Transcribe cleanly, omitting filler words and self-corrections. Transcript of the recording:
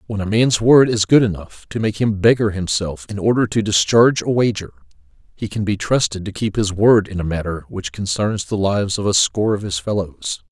when a man's word is good enough to make him beggar himself in order to discharge a wager, he can be trusted to keep his word in a matter which concerns the lives of a score of his fellows.